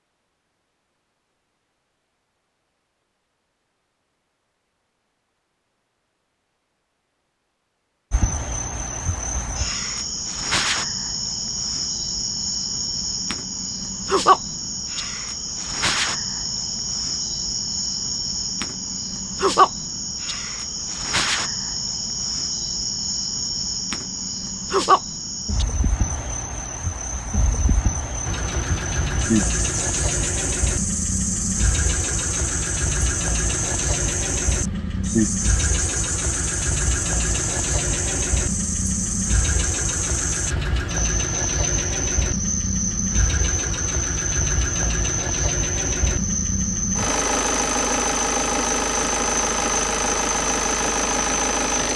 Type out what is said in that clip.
(no speech)